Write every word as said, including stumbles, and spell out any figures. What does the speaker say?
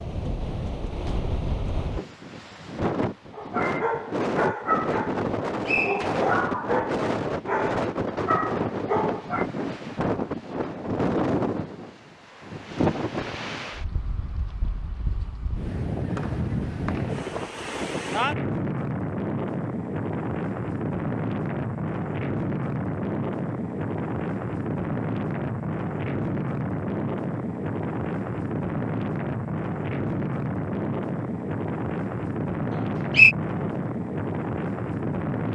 (no speech)